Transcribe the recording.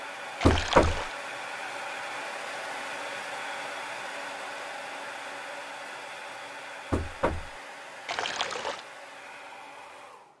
(no speech)